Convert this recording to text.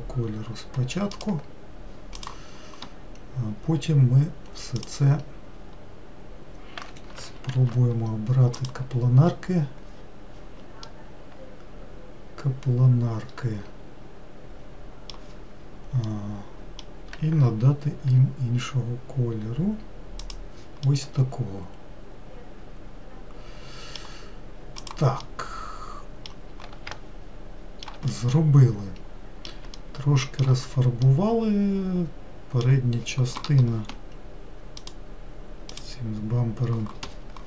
кольору спочатку, а потім ми все це спробуємо обрати капланарки. І надати їм іншого кольору, ось такого. Так, зробили. Трошки розфарбували. Передня частина з цим бампером